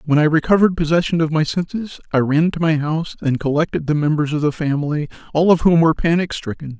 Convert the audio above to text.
When I recovered possession of my senses, I ran to my house and collected the members of the family, all of whom were panic-stricken.